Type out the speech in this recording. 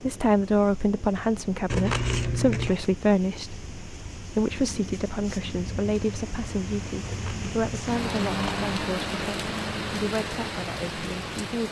This time the door opened upon a handsome cabinet, sumptuously furnished, in which was seated upon cushions a lady of surpassing beauty, who at the sound of the lock ran towards the front, and he went up by that opening and gave